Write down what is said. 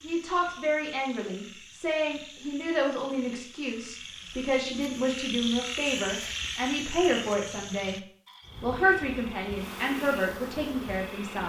He talked very angrily, saying he knew that was only an excuse because she didn't wish to do him a favor, and he'd pay her for it some day. Well, her 3 companions and Herbert were taking care of themselves.